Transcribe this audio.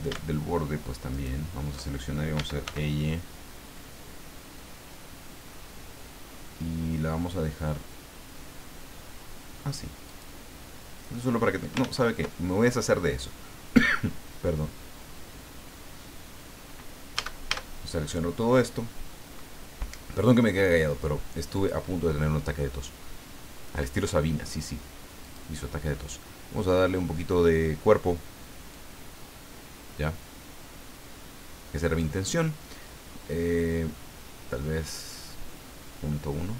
del borde, pues también vamos a seleccionar y vamos a hacer ella y la vamos a dejar así. Eso solo para que no, ¿sabe qué? Me voy a deshacer de eso. Perdón. Selecciono todo esto. Perdón que me quede callado, pero estuve a punto de tener un ataque de tos. Al estilo Sabina, sí, hizo ataque de tos. Vamos a darle un poquito de cuerpo. Ya. Esa era mi intención. Tal vez .1.